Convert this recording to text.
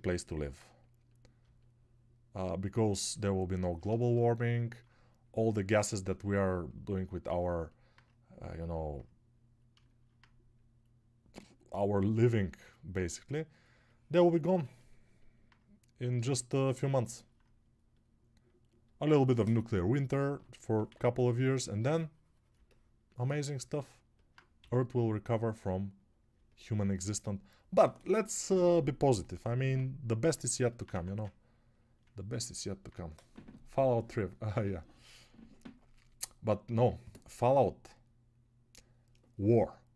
place to live. Because there will be no global warming, all the gases that we are doing with our, you know, our living, basically, they will be gone in just a few months. A little bit of nuclear winter for a couple of years, and then amazing stuff. Earth will recover from human existence. But let's be positive. I mean, the best is yet to come, you know. The best is yet to come. Fallout 3, yeah. But no, Fallout, war.